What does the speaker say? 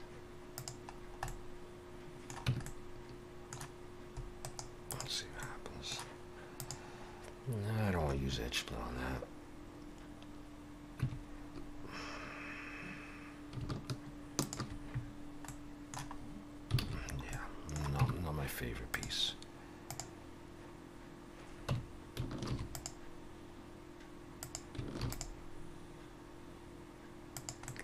Let's see what happens. No, I don't want to use edge split on that. Not my favorite piece.